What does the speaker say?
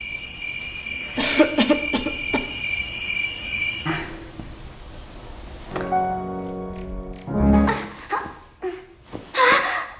(no speech)